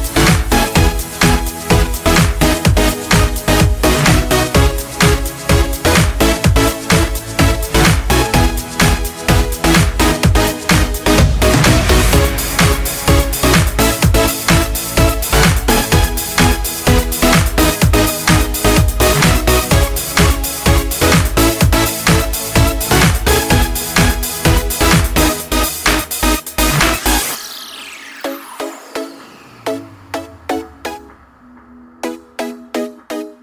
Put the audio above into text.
(no speech)